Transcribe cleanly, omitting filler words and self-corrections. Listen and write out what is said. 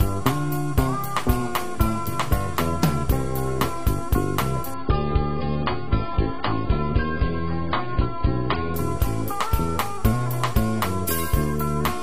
(no speech)